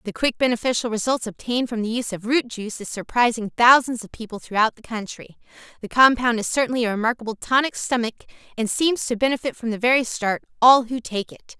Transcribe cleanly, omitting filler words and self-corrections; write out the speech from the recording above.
The quick beneficial results obtained from the use of root juice is surprising thousands of people throughout the country. The compound is certainly a remarkable tonic stomach and seems to benefit from the very start all who take it.